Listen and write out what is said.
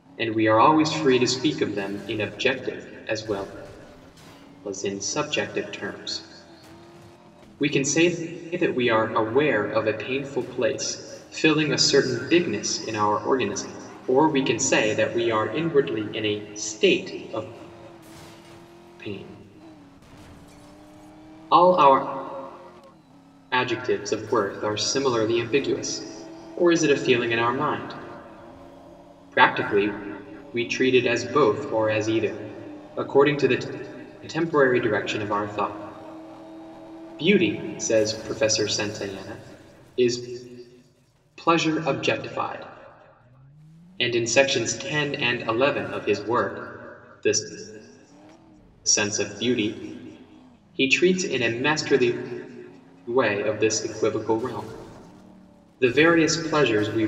and we are always free to speak of them in objective as well as in subjective terms. We can say that we are aware of a painful place, filling a certain bigness in our organism, or we can say that we are inwardly in a state of pain. All our adjectives of worth are similarly ambiguous, or is it a feeling in our mind? Practically, we treat it as both or as either, according to the temporary direction of our thought. Beauty, says Professor Santayana, is pleasure objectified. And in sections 10 and 11 of his work, this sense of beauty, he treats in a masterly way of this equivocal realm. The various pleasures we